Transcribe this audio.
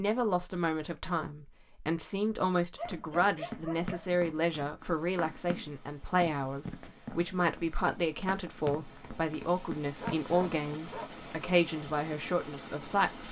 never lost a moment of time, and seemed almost to grudge the necessary leisure for relaxation and play hours, which might be partly accounted for by the awkwardness in all games occasioned by her shortness of sight.